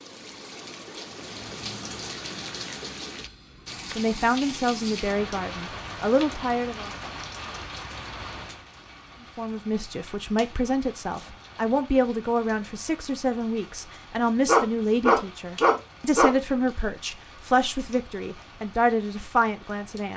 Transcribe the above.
When they found themselves in the berry garden, a little tired of all form of mischief which might present itself, "I won't be able to go around for 6 or 7 weeks, and I'll miss the new lady teacher," descended from her perch, flushed with victory, and darted a defiant glance at Anne.